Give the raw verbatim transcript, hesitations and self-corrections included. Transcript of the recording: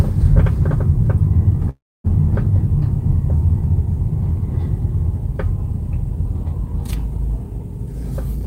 (no speech)